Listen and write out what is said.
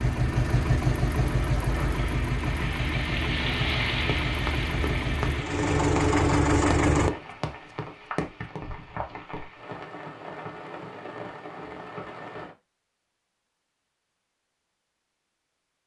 (no speech)